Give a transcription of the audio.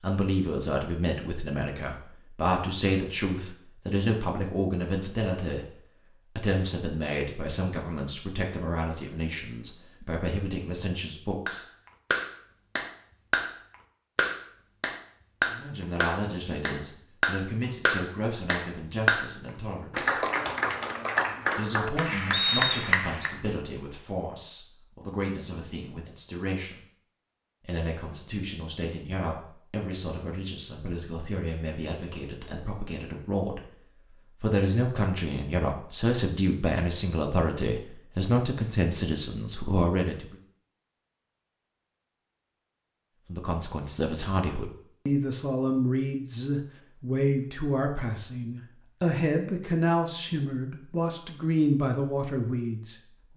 unbelievers are to be met with in America. But, to say the truth, there is no public organ of infidelity. Attempts have been made by some governments to protect the morality of nations by prohibiting licentious books. Imagine there are legislators that have committed so gross an act of injustice and intolerance. It is important not to confound stability with force, or the greatness of a thing with its duration. In any constitutional state in Europe, every sort of religious and political theory may be advocated and propagated abroad, for there is no country in Europe so subdued by any single authority as not to contain citizens who are ready to protect from the consequences of its hardihood. The solemn reeds waved to our passing. Ahead the canal shimmered, washed green by the water weeds.